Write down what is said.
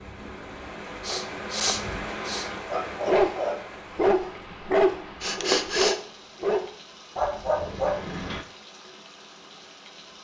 (no speech)